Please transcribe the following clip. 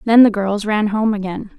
Then the girls ran home again.